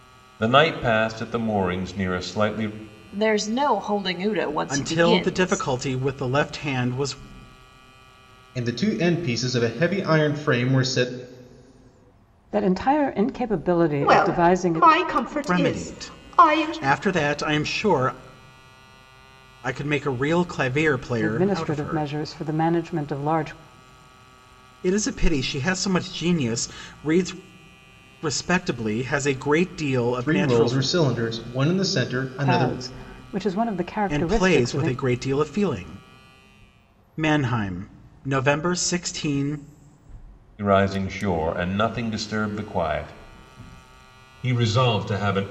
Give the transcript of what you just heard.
The night passed at the moorings near a slightly... There's no holding Udo once he begins. Until the difficulty with the left hand was... And the two end pieces of a heavy iron frame were set... That entire incapability of devising... my comfort remedied. After that, I am sure I could make a real clavier player administrative out of her. Measures for the management of large... It is a pity she has so much genius, reads respectably, has a great deal of natural... 3 rolls or cylinders, one in the center, another... which is one of the characteristics... And plays with a great deal of feeling. Mannheim, November 16... Rising shore, and nothing disturbed the quiet. He resolved to have an